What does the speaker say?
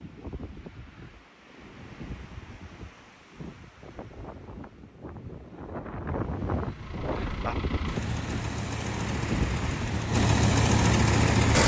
Ma